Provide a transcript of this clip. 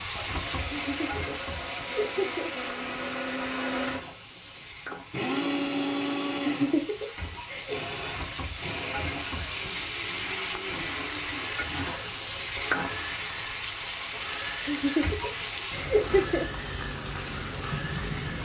(no speech)